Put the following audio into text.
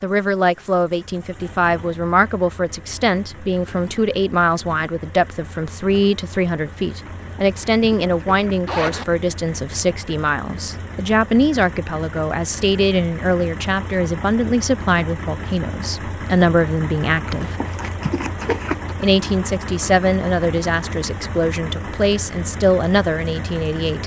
The river-like flow of 1855 was remarkable for its extent, being from 2 to 8 miles wide with a depth of from 3 to 300 feet, and extending in a winding course for a distance of 60 miles. The Japanese archipelago, as stated in an earlier chapter, is abundantly supplied with volcanoes, a number of them being active. In 1867, another disastrous explosion took place, and still another in 1888.